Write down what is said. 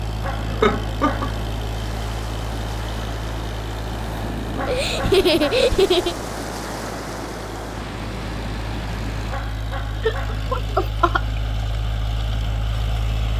What the fuck?